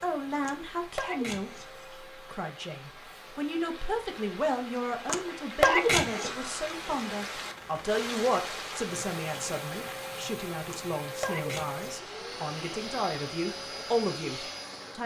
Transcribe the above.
"Oh, Lamb, how can you?" cried Jane, "when you know perfectly well you're our own little baby brother that we're so fond of." "I'll tell you what," said the Psammead suddenly, shooting out its long snail's eyes. "I'm getting tired of you, all of you.